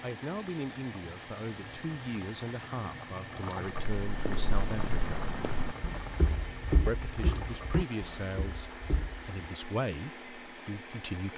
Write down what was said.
I have now been in India for over 2 years and a half after my return from South Africa. A repetition of his previous sales, and in this way, will continue